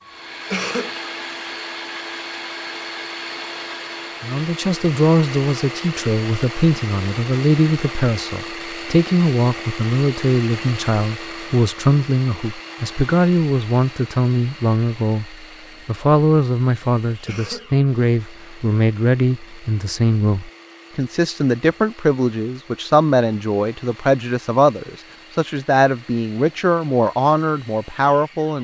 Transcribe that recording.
On the chest of drawers there was a tea tray with a painting on it of a lady with a parasol, taking a walk with a military-looking child who was trundling a hoop. As Pegari was wont to tell me long ago, the followers of my father to the same grave were made ready in the same room. Consists in the different privileges which some men enjoy to the prejudice of others, such as that of being richer, more honored, more powerful, and